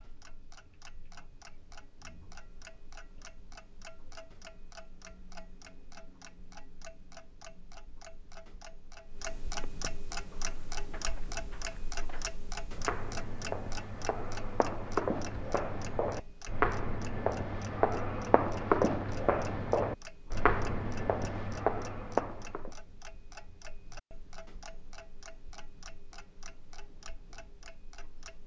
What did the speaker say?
(no speech)